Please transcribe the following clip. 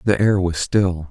The air was still.